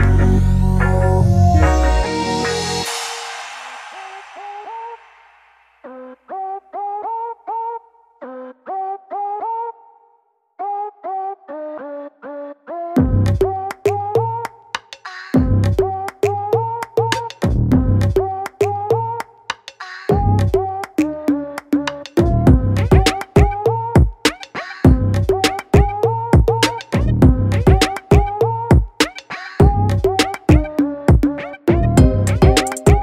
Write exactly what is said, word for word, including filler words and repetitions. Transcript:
(no speech)